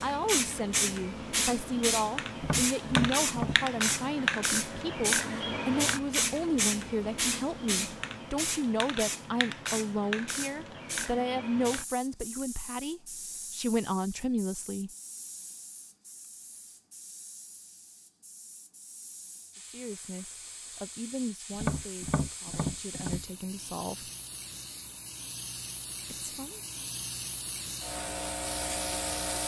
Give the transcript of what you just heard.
I always send for you if I see you at all, and yet you know how hard I'm trying to help these people, and that you are the only one here that can help me. Don't you know that I'm alone here? That I have no friends but you and Patty?" She went on tremulously. The seriousness of even this one phase of the problem she had undertaken to solve. It's fun.